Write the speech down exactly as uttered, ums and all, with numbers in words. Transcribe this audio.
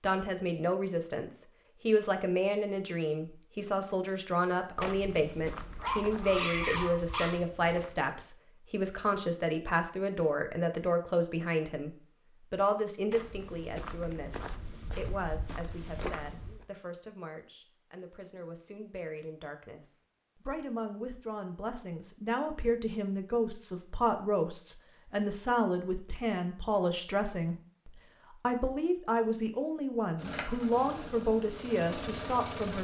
Dantes made no resistance. He was like a man in a dream. He saw soldiers drawn up on the embankment. He knew vaguely that he was ascending a flight of steps. He was conscious that he passed through a door and that the door closed behind him. But all this indistinctly as through a mist. It was, as we have said, the first of March, and the prisoner was soon buried in darkness. Bright among withdrawn blessings now appeared to him the ghosts of pot roasts, and the salad with tan polish dressing. I believed I was the only one who longed for Boadicea to stop from her